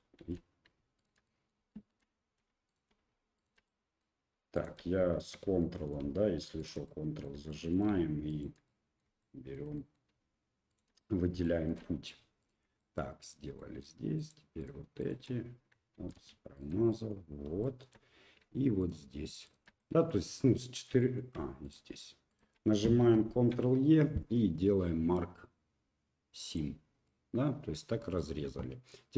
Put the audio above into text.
Так, я с Ctrl, да, если что, Ctrl зажимаем и берем, выделяем путь. Так, сделали здесь, теперь вот эти, вот, промазал, вот, и вот здесь. Да, то есть, ну, с 4, здесь. Нажимаем Ctrl-E и делаем Mark Sim. Да, то есть так разрезали.